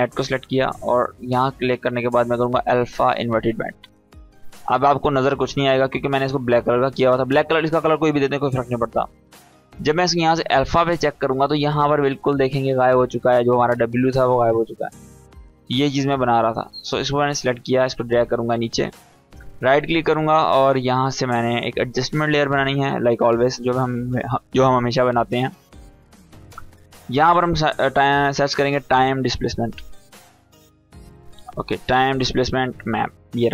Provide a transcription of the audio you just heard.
Add को select किया और यहाँ क्लिक करने के बाद मैं करूँगा अल्फा इन्वर्टेड बैंड। अब आपको नज़र कुछ नहीं आएगा क्योंकि मैंने इसको ब्लैक कलर का किया हुआ था। ब्लैक कलर, इसका कलर कोई भी देते हैं, कोई फर्क नहीं पड़ता। जब मैं यहाँ से अल्फा पे चेक करूँगा तो यहाँ पर बिल्कुल देखेंगे गायब हो चुका है, जो हमारा W था वो गायब हो चुका है। ये चीज़ मैं बना रहा था। सो इसको मैंने सेलेक्ट किया, इसको ड्रैग करूँगा नीचे, राइट क्लिक करूँगा और यहाँ से मैंने एक एडजस्टमेंट लेयर बनानी है, लाइक ऑलवेज जो हम हमेशा बनाते हैं। यहाँ पर हम सर्च करेंगे time displacement. Okay, time displacement map, ये